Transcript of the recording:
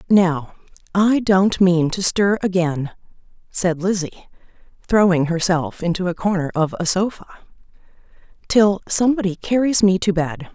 "Now, I don't mean to stir again," said Lizzie, throwing herself into a corner of a sofa, "till somebody carries me to bed.